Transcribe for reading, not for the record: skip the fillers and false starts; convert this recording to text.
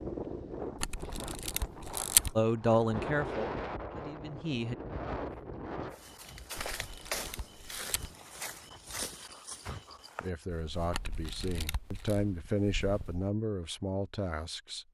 Slow, dull, and careful, but even he had... If there is aught to be seen, time to finish up a number of small tasks